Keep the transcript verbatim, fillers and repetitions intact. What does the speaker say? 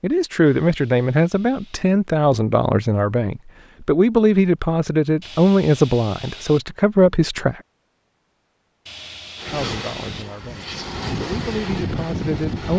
It is true that Mister Damon has about ten thousand dollars in our bank, but we believe he deposited it only as a blind, so as to cover up his tracks. one thousand dollars in our bank, but we believe he deposited it only